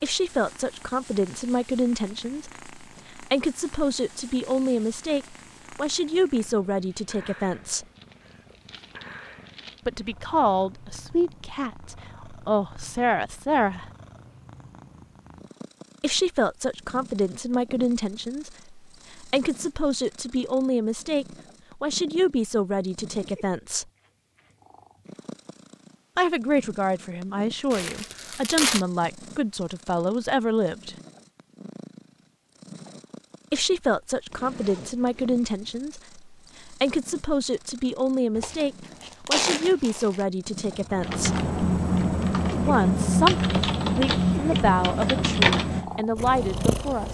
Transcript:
If she felt such confidence in my good intentions, and could suppose it to be only a mistake, why should you be so ready to take offense? But to be called a sweet cat, oh, Sarah. If she felt such confidence in my good intentions, and could suppose it to be only a mistake, why should you be so ready to take offense? I have a great regard for him, I assure you. A gentleman-like, good sort of fellow as ever lived. If she felt such confidence in my good intentions, and could suppose it to be only a mistake, why should you be so ready to take offense? Once something leaped from the bough of a tree and alighted before us.